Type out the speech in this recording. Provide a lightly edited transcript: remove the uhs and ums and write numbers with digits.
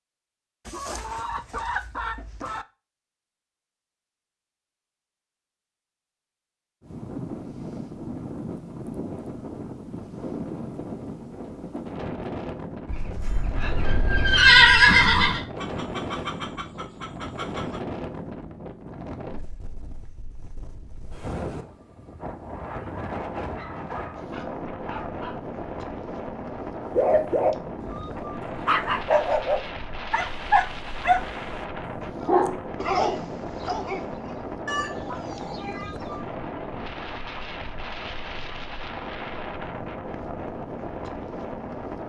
(no speech)